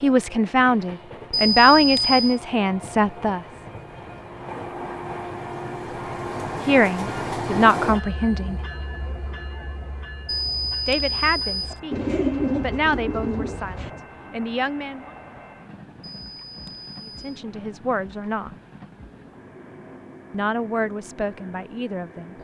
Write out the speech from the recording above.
He was confounded, and bowing his head in his hands sat thus, hearing, but not comprehending. David had been speaking, but now they both were silent, and the young man paid attention to his words or not. Not a word was spoken by either of them